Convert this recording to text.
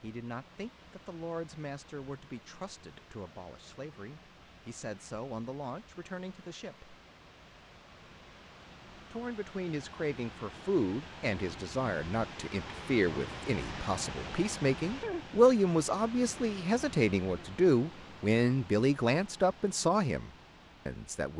He did not think that the Lords Master were to be trusted to abolish slavery. He said so on the launch, returning to the ship. Torn between his craving for food and his desire not to interfere with any possible peacemaking, William was obviously hesitating what to do when Billy glanced up and saw him. That